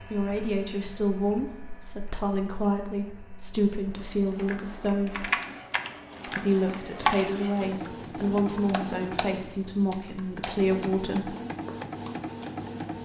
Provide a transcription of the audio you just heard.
"Your radiator still warm?" said Tarling quietly, stooping to feel the little stove. As he looked, it faded away, and once more his own face seemed to mock him in the clear water.